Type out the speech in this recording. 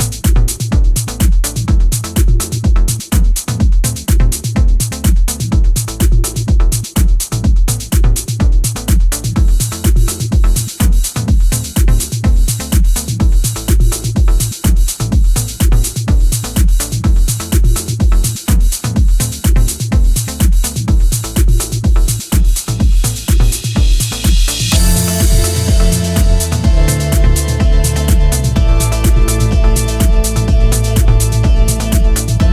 (no speech)